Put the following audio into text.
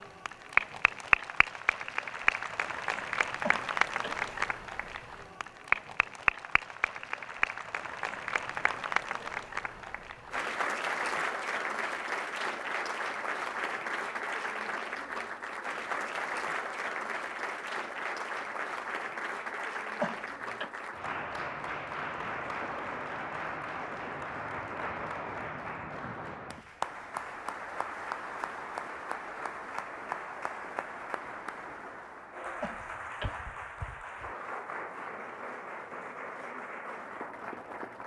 (no speech)